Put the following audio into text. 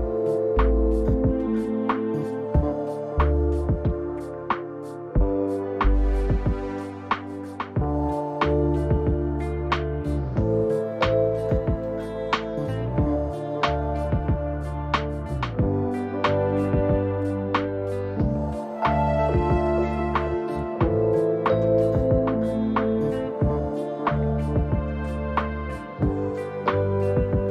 (no speech)